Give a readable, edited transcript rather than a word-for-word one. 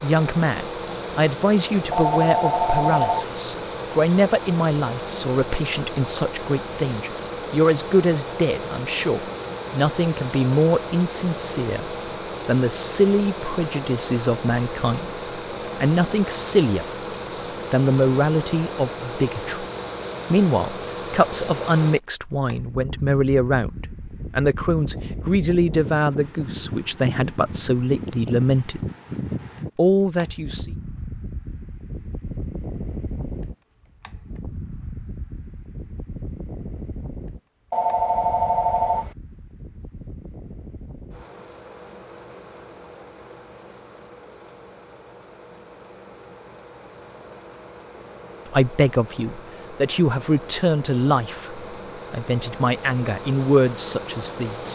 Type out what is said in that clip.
Young man, I advise you to beware of paralysis, for I never in my life saw a patient in such great danger. You're as good as dead, I'm sure. Nothing can be more insincere than the silly prejudices of mankind, and nothing sillier than the morality of bigotry." Meanwhile, cups of unmixed wine went merrily around, and the crones greedily devoured the goose which they had but so lately lamented. All that you see I beg of you that you have returned to life. I vented my anger in words such as these.